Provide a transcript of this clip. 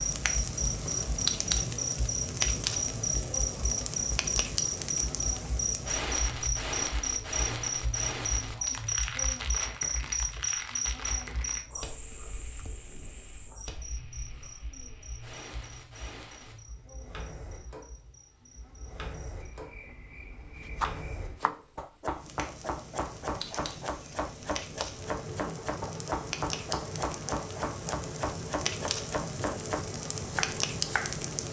(no speech)